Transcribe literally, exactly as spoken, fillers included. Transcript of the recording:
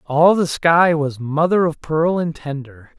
All the sky was mother of pearl and tender,